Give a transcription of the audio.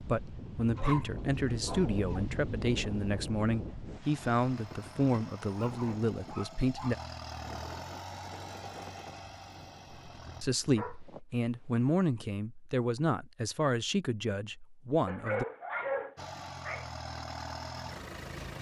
But when the painter entered his studio in trepidation the next morning, he found that the form of the lovely Lilith was painted asleep, and when morning came, there was not, as far as she could judge, one of the